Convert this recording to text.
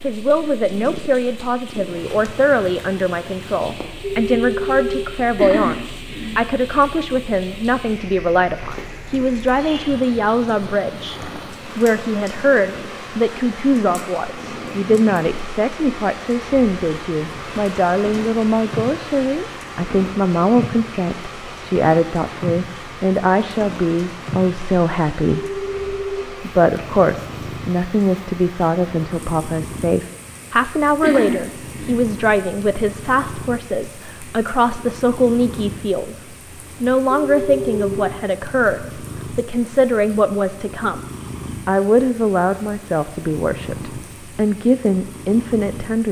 His will was at no period positively or thoroughly under my control, and in regard to clairvoyance, I could accomplish with him nothing to be relied upon. He was driving to the Yaoza Bridge, where he had heard that Kutuzov was. You did not expect me quite so soon, did you, my darling little Margot, Cherie? I think Mamma will consent, she added thoughtfully, and I shall be, oh, so happy. But, of course, nothing is to be thought of until Papa is safe. Half an hour later, he was driving with his fast horses across the Sokolniki field, no longer thinking of what had occurred, but considering what was to come. I would have allowed myself to be worshipped, and given infinite tenderness